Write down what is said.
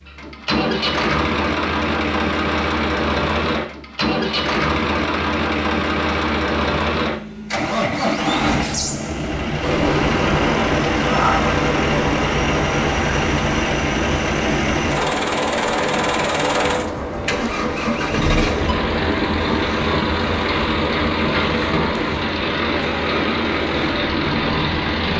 (no speech)